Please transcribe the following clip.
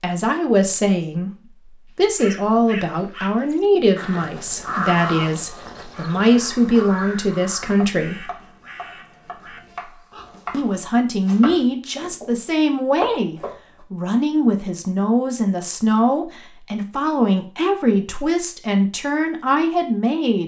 As I was saying, this is all about our native mice, that is, the mice who belong to this country. He was hunting me just the same way, running with his nose in the snow and following every twist and turn I had made.